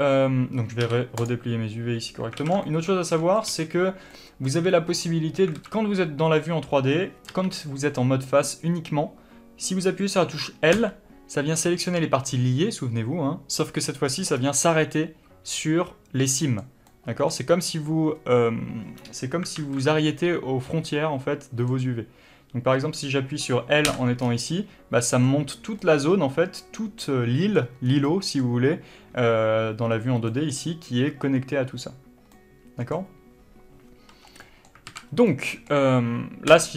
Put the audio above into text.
Donc je vais redéplier mes UV ici correctement. Une autre chose à savoir, c'est que vous avez la possibilité, quand vous êtes dans la vue en 3D, quand vous êtes en mode face uniquement, si vous appuyez sur la touche L, ça vient sélectionner les parties liées, souvenez-vous, hein, sauf que cette fois-ci, ça vient s'arrêter sur les cimes. D'accord? C'est comme si vous arrêtiez aux frontières en fait, de vos UV. Donc par exemple, si j'appuie sur L en étant ici, bah, ça me monte toute la zone, en fait, toute l'îlot, si vous voulez, dans la vue en 2D ici, qui est connectée à tout ça. D'accord? Donc, là, si